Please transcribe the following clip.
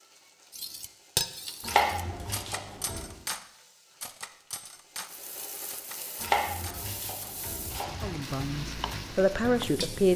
The parachute appeared